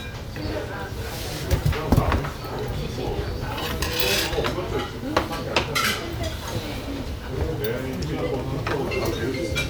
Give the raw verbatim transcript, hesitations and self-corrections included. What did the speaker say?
(no speech)